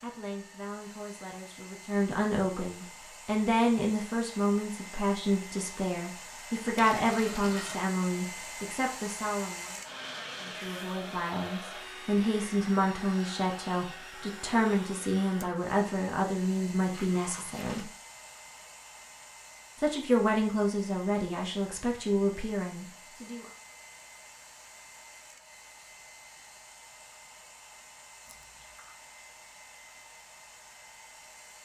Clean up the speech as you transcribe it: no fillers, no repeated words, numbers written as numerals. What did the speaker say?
At length Valancourt's letters were returned unopened, and then, in the first moments of passionate despair, he forgot every promise to Emily, except the solemn one, to avoid violence, and hastened to Montoni's chateau, determined to see him by whatever other means might be necessary. Such of your wedding clothes as are ready, I shall expect you will appear in, to do.